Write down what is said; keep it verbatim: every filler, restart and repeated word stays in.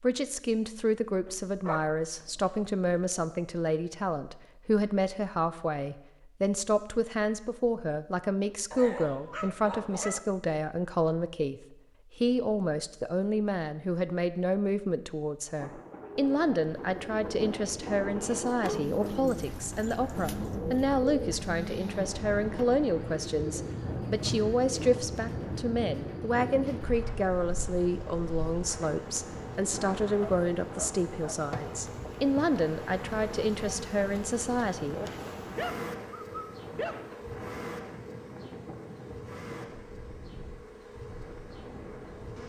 Bridget skimmed through the groups of admirers, stopping to murmur something to Lady Talent, who had met her halfway, then stopped with hands before her like a meek schoolgirl in front of Missus Gildea and Colin McKeith. He almost the only man who had made no movement towards her. In London, I tried to interest her in society or politics and the opera, and now Luke is trying to interest her in colonial questions, but she always drifts back to men. The wagon had creaked garrulously on the long slopes, and stuttered and groaned up the steep hillsides. In London, I tried to interest her in society.